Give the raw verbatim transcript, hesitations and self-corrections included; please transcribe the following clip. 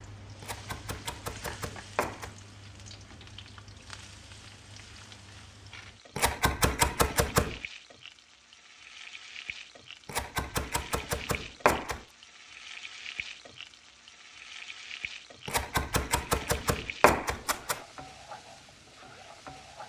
(no speech)